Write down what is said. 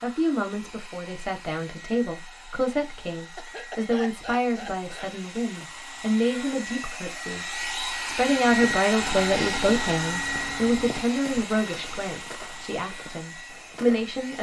A few moments before they sat down to table, Cosette came, as though inspired by a sudden whim, and made him a deep curtsy, spreading out her bridal toilet with both hands, and with a tender and roguish glance, she asked him, "Emanation